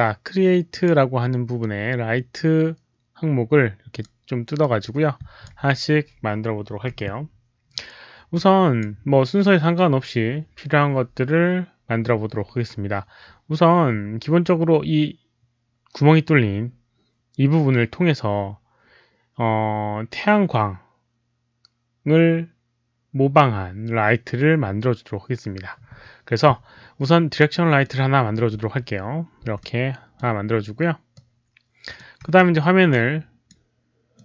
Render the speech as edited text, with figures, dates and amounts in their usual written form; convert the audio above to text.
자, create라고 하는 부분에 write 항목을 이렇게 좀 뜯어 가지고요, 하나씩 만들어 보도록 할게요. 우선 뭐 순서에 상관없이 필요한 것들을 만들어 보도록 하겠습니다. 우선 기본적으로 이 구멍이 뚫린 이 부분을 통해서 태양광을 모방한 라이트를 만들어 주도록 하겠습니다. 그래서 우선 디렉션 라이트를 하나 만들어 주도록 할게요. 이렇게 하나 만들어 주고요. 그 다음에 이제 화면을